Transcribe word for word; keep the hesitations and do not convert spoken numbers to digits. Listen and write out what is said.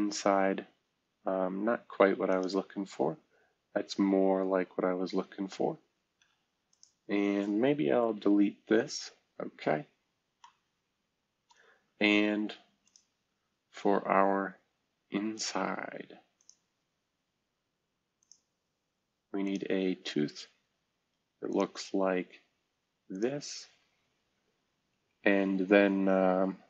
inside. Um, not quite what I was looking for. That's more like what I was looking for. And maybe I'll delete this. Okay. And for our inside, we need a tooth that looks like this. And then um,